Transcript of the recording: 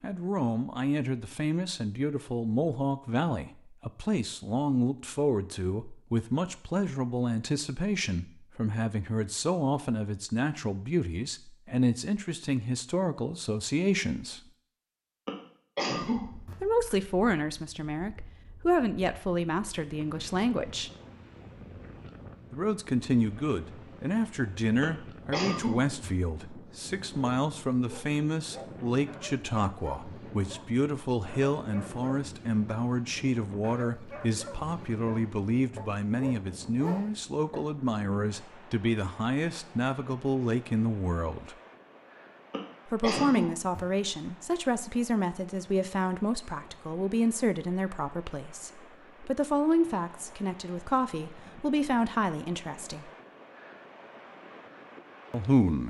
At Rome, I entered the famous and beautiful Mohawk Valley, a place long looked forward to with much pleasurable anticipation from having heard so often of its natural beauties and its interesting historical associations. They're mostly foreigners, Mr. Merrick, who haven't yet fully mastered the English language. The roads continue good, and after dinner, I reach Westfield, 6 miles from the famous Lake Chautauqua, which beautiful hill and forest-embowered sheet of water is popularly believed by many of its numerous local admirers to be the highest navigable lake in the world. For performing this operation, such recipes or methods as we have found most practical will be inserted in their proper place. But the following facts connected with coffee will be found highly interesting. Calhoun,